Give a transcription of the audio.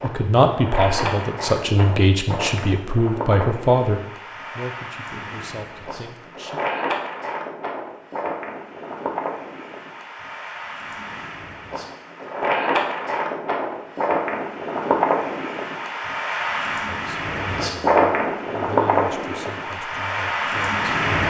It could not be possible that such an engagement should be approved by her father, nor could she bring herself to think that she... Mistress and questioned about Flora's